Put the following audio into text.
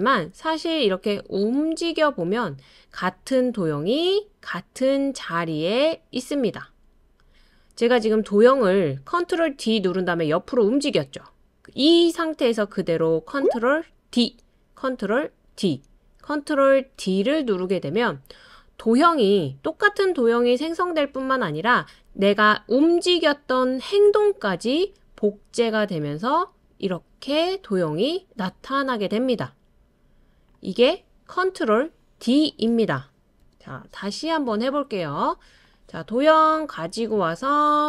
사실 이렇게 움직여 보면 같은 도형이 같은 자리에 있습니다. 제가 지금 도형을 컨트롤 D 누른 다음에 옆으로 움직였죠. 이 상태에서 그대로 컨트롤 D, 컨트롤 D, 컨트롤 D를 누르게 되면 도형이 똑같은 도형이 생성될 뿐만 아니라 내가 움직였던 행동까지 복제가 되면서 이렇게 도형이 나타나게 됩니다. 이게 컨트롤 D입니다. 자, 다시 한번 해볼게요. 자, 도형 가지고 와서